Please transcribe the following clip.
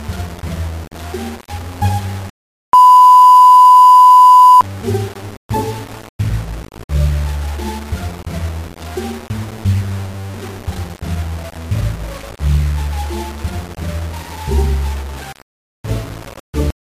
(no speech)